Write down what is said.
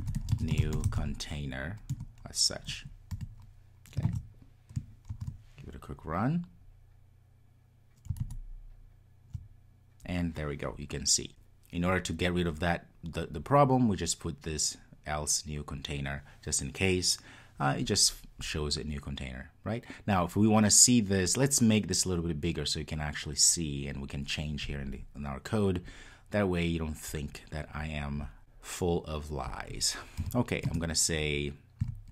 new container as such. Okay, give it a quick run. And there we go, you can see. In order to get rid of that, the problem, we just put this else new container just in case. It just shows a new container, right? Now, if we want to see this, let's make this a little bit bigger so you can actually see, and we can change here in our code. That way you don't think that I am full of lies. Okay, I'm going to say